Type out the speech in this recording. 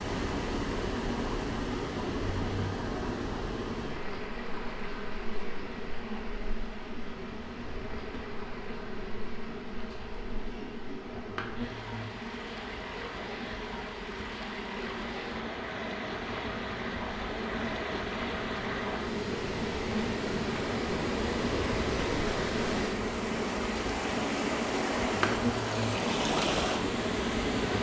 (no speech)